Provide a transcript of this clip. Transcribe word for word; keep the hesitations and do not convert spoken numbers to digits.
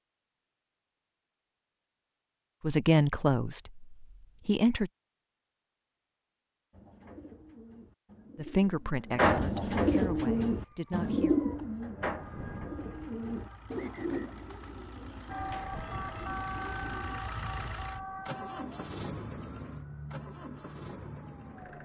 was again closed. He entered. The fingerprint expert, Carraway, did not hear.